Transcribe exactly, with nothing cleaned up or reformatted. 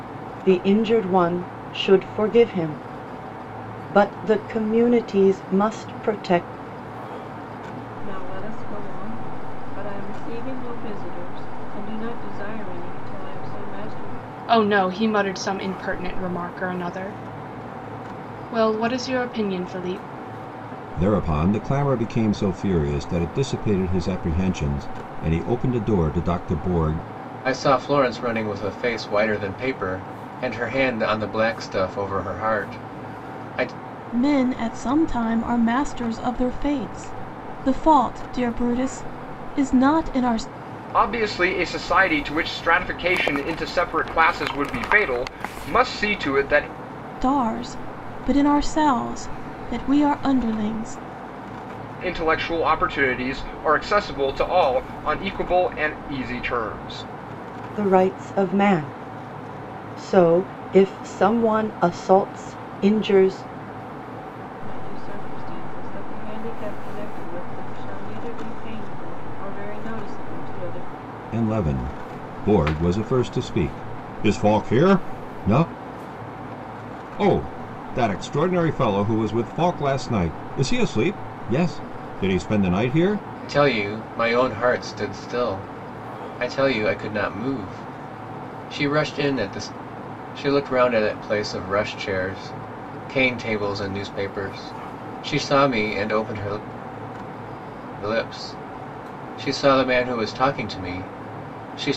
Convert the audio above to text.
the injured one should forgive him, but the communities must protect. Now let us go on. But I am receiving no visitors, and do not desire any until I am so measured. Oh no, he muttered some impertinent remark or another. Well, what is your opinion, Philippe? Thereupon the clamour became so furious that it dissipated his apprehensions, and he opened the door to Doctor Borg. I saw Florence running with a face whiter than paper, and her hand on the black stuff over her heart. I d Men at some time are masters of their fates. The fault, dear Brutus, is not in our... Obviously, a society to which stratification into separate classes would be fatal must see to it that... Stars, but in ourselves, that we are underlings. Intellectual opportunities are accessible to all on equal and easy terms. The rights of man. So, if someone assaults, injures, under circumstances that the handicap connected with them shall neither be painful or very noticeable to other. And Levin. Borg was the first to speak. Is Falk here? No? Oh, that extraordinary fellow who was with Falk last night. Is he asleep? Yes. Did he spend the night here? I tell you, my own heart stood still. I tell you, I could not move. She rushed in at this. She looked round at that place of rush chairs, cane tables, and newspapers. She saw me and opened her lips. She saw the man who was talking to me.